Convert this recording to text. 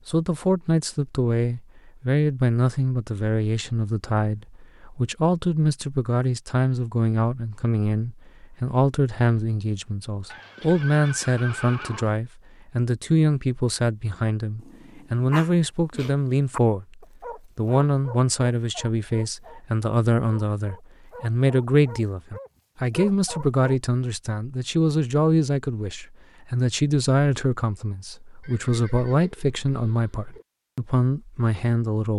So the fortnight slipped away, varied by nothing but the variation of the tide, which altered Mr. Peggotty's times of going out and coming in, and altered Ham's engagements also. Old Man sat in front to drive, and the two young people sat behind him, and whenever he spoke to them leaned forward, the one on one side of his chubby face and the other on the other, and made a great deal of him. I gave Mr. Peggotty to understand that she was as jolly as I could wish, and that she desired her compliments, which was about light fiction on my part. Upon my hand a little